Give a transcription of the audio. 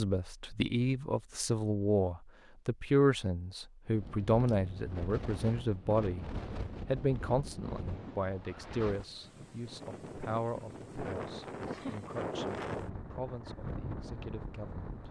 Elizabeth to the eve of the Civil War, the Puritans, who predominated in the representative body, had been constantly, by a dexterous use of the power of the force, encroaching on the province of the executive government.